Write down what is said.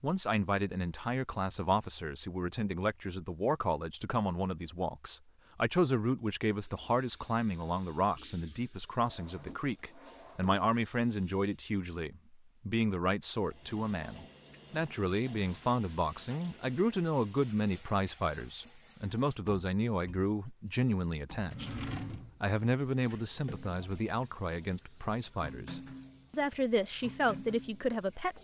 Once I invited an entire class of officers who were attending lectures at the War College to come on one of these walks. I chose a route which gave us the hardest climbing along the rocks and the deepest crossings of the creek, and my army friends enjoyed it hugely, being the right sort to a man. Naturally, being fond of boxing, I grew to know a good many prize fighters, and to most of those I knew I grew genuinely attached. I have never been able to sympathize with the outcry against prize fighters. After this, she felt that if you could have a pet